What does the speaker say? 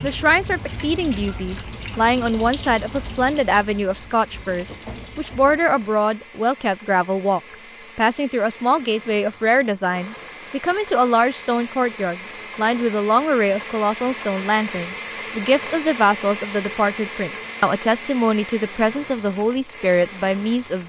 The shrines are of exceeding beauty, lying on one side of a splendid avenue of Scotch firs, which border a broad, well kept gravel walk. Passing through a small gateway of rare design, we come into a large stone courtyard, lined with a long array of colossal stone lanterns, the gift of the vassals of the departed prince, now a testimony to the presence of the Holy Spirit by means of